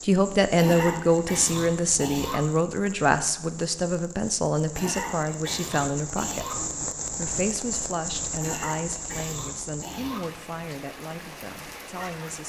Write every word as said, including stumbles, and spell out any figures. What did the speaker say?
She hoped that Enda would go to see her in the city and wrote her address with the stub of a pencil on a piece of card which she found in her pocket. Her face was flushed and her eyes flamed with some inward fire that lighted them, telling Missus